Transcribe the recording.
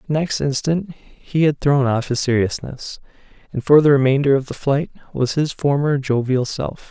Next instant, he had thrown off his seriousness, and for the remainder of the flight was his former jovial self.